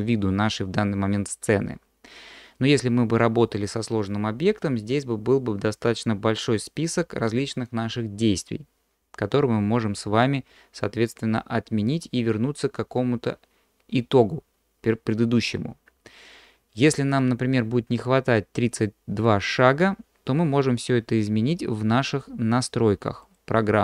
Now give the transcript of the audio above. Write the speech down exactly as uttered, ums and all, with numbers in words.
виду нашей в данный момент сцены. Но если мы бы работали со сложным объектом, здесь бы был бы достаточно большой список различных наших действий, которые мы можем с вами, соответственно, отменить и вернуться к какому-то итогу предыдущему. Если нам, например, будет не хватать тридцать два шага, то мы можем все это изменить в наших настройках программы.